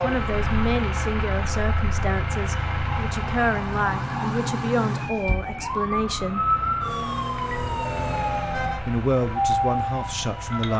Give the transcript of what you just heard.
one of those many singular circumstances which occur in life and which are beyond all explanation. In a world which is one half shut from the light